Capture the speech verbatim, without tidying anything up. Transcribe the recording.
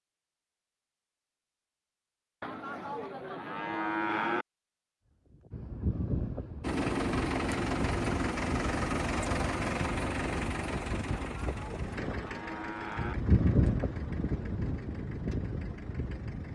(no speech)